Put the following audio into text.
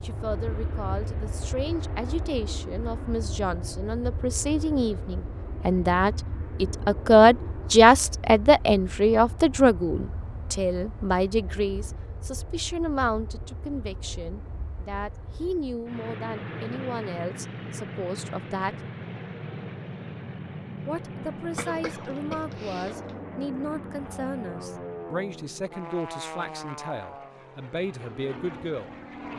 She further recalled the strange agitation of Miss Johnson on the preceding evening, and that it occurred just at the entry of the dragoon, till, by degrees, suspicion amounted to conviction that he knew more than anyone else supposed of that. What the precise remark was need not concern us. Arranged his second daughter's flaxen tail, and bade her be a good girl,